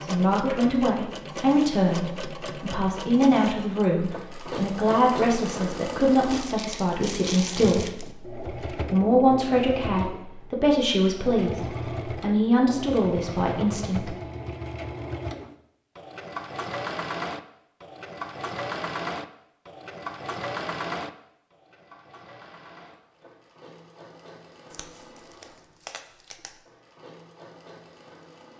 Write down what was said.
and Margaret went away and returned, and passed in and out of the room in a glad restlessness that could not be satisfied with sitting still. The more wants Frederick had, the better she was pleased, and he understood all this by instinct.